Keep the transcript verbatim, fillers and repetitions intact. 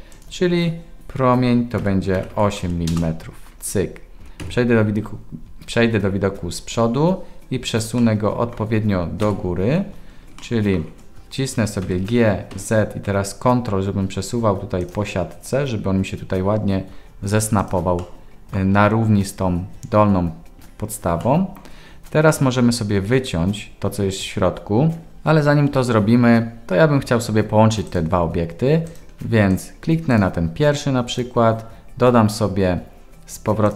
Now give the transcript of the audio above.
czyli promień to będzie osiem milimetrów. Cyk. Przejdę do widoku, przejdę do widoku z przodu i przesunę go odpowiednio do góry, czyli wcisnę sobie G, Z i teraz Ctrl, żebym przesuwał tutaj po siatce, żeby on mi się tutaj ładnie zesnapował na równi z tą dolną podstawą. Teraz możemy sobie wyciąć to, co jest w środku, ale zanim to zrobimy, to ja bym chciał sobie połączyć te dwa obiekty, więc kliknę na ten pierwszy na przykład, dodam sobie z powrotem